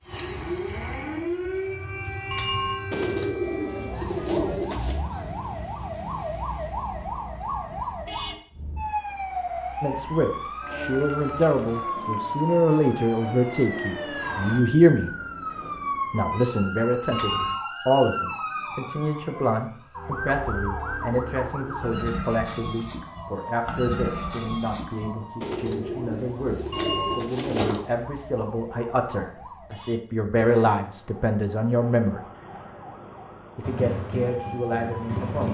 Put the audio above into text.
Planet Swift, short or terrible, will sooner or later overtake you. Do you hear me? Now listen very attentively, all of you. Continue your plan impressively and addressing the soldiers collectively, for after this you may not be able to exchange another word. So remember every syllable I utter, as if your very lives depended on your memory. If you get scared, you will either make a moment